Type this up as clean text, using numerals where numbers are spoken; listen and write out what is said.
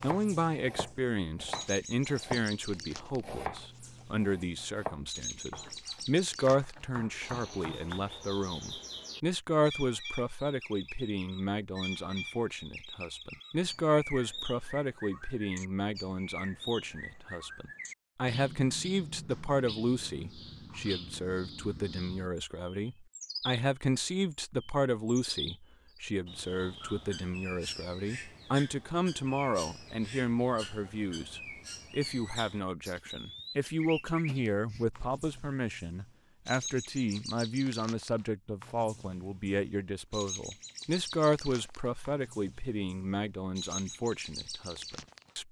Knowing by experience that interference would be hopeless under these circumstances, Miss Garth turned sharply and left the room. Miss Garth was prophetically pitying Magdalen's unfortunate husband. "I have conceived the part of Lucy," she observed with the demurest gravity. "I'm to come tomorrow and hear more of her views, if you have no objection. If you will come here, with Papa's permission, after tea, my views on the subject of Falkland will be at your disposal." Miss Garth was prophetically pitying Magdalen's unfortunate husband.